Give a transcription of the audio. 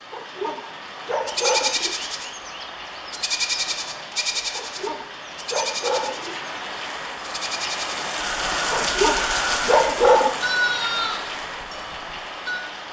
(no speech)